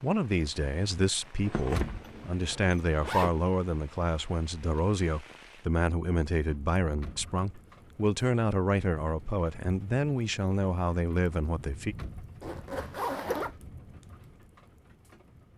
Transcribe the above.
One of these days, this people understand they are far lower than the class whence Derozio, the man who imitated Byron, sprung, will turn out a writer or a poet, and then we shall know how they live and what they feel.